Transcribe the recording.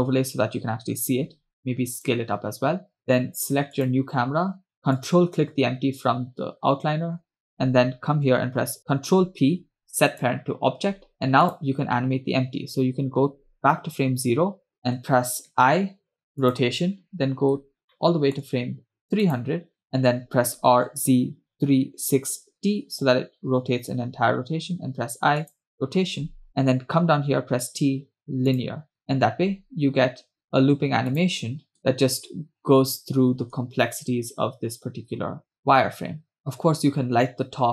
overlay so that you can actually see it, maybe scale it up as well. Then select your new camera, control click the empty from the outliner, and then come here and press Control P, set parent to object. And now you can animate the empty. So you can go back to frame 0 and press I, rotation, then go all the way to frame 300 and then press RZ360 so that it rotates an entire rotation, and press I, rotation, and then come down here, press T, linear. And that way you get a looping animation that just goes through the complexities of this particular wireframe. Of course, you can light the top